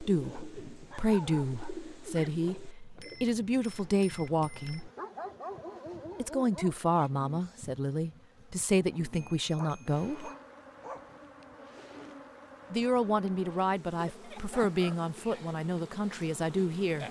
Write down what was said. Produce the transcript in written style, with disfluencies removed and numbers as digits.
"Do, pray do," said he. "It is a beautiful day for walking." "It's going too far, Mamma," said Lily, "to say that you think we shall not go." "The Earl wanted me to ride, but I prefer being on foot when I know the country as I do here.